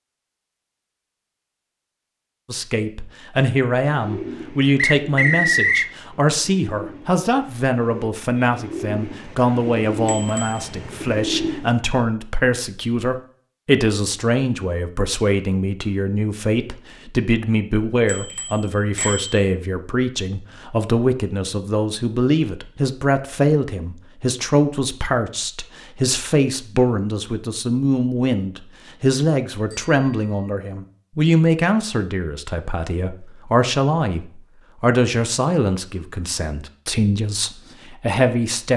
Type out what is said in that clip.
Escape, and here I am. Will you take my message, or see her? Has that venerable fanatic then gone the way of all monastic flesh and turned persecutor? It is a strange way of persuading me to your new faith, to bid me beware, on the very first day of your preaching, of the wickedness of those who believe it. His breath failed him, his throat was parched, his face burned as with the simoom wind, his legs were trembling under him. Will you make answer, dearest Hypatia, or shall I? Or does your silence give consent? Tinges, a heavy step